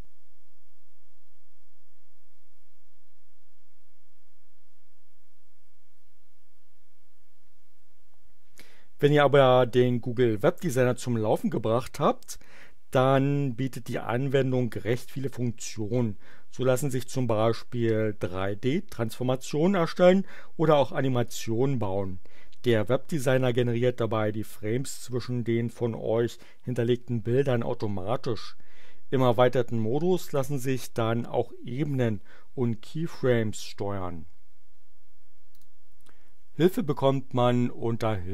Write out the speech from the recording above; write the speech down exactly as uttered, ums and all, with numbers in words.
Wenn ihr aber den Google Web Designer zum Laufen gebracht habt, dann bietet die Anwendung recht viele Funktionen. So lassen sich zum Beispiel drei D Transformationen erstellen oder auch Animationen bauen. Der Webdesigner generiert dabei die Frames zwischen den von euch hinterlegten Bildern automatisch. Im erweiterten Modus lassen sich dann auch Ebenen und Keyframes steuern. Hilfe bekommt man unter